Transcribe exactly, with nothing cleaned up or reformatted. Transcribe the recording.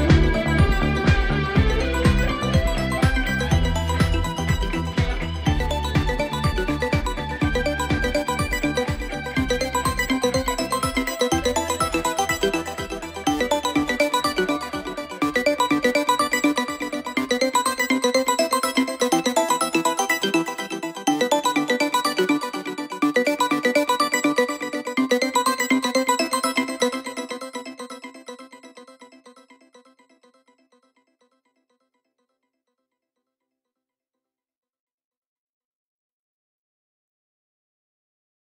(no speech)